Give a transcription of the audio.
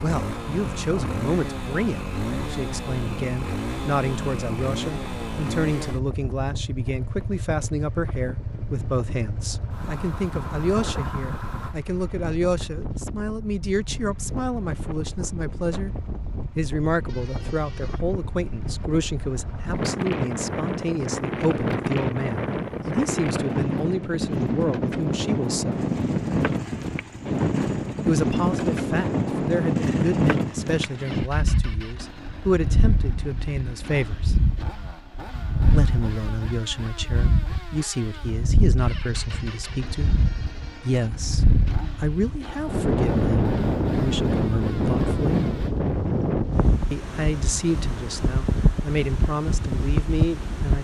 Well, you have chosen a moment to bring it, she exclaimed again, nodding towards Alyosha, and turning to the looking-glass, she began quickly fastening up her hair with both hands. I can think of Alyosha here. I can look at Alyosha. Smile at me, dear. Cheer up. Smile at my foolishness and my pleasure. It is remarkable that throughout their whole acquaintance, Grushenka was absolutely and spontaneously open with the old man, and he seems to have been the only person in the world with whom she was so. It was a positive fact, for there had been good men, especially during the last 2 years, who had attempted to obtain those favors. Let him alone, Alyosha, my cherub. You see what he is. He is not a person for you to speak to. Yes, I really have forgiven him, Grushenka murmured thoughtfully. I deceived him just now. I made him promise to leave me, and I